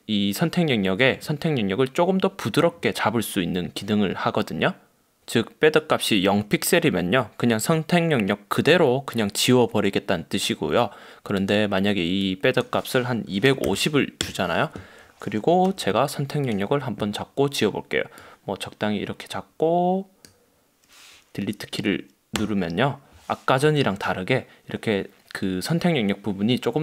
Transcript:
이 선택 영역을 조금 더 부드럽게 잡을 수 있는 기능을 하거든요. 즉 배드 값이 0픽셀이면요 그냥 선택 영역 그대로 그냥 지워버리겠다는 뜻이고요. 그런데 만약에 이 배드 값을 한 250을 주잖아요. 그리고 제가 선택 영역을 한번 잡고 지워볼게요. 뭐 적당히 이렇게 잡고 딜리트 키를 누르면요 아까 전이랑 다르게 이렇게 그 선택 영역 부분이 조금